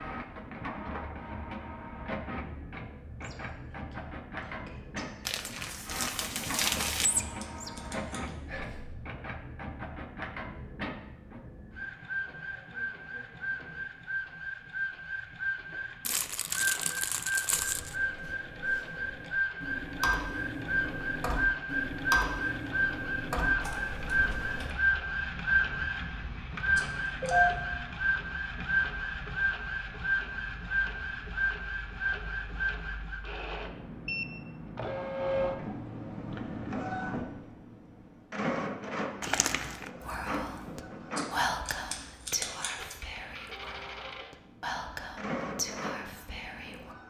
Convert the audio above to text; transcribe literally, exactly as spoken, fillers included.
Welcome to our fairy world.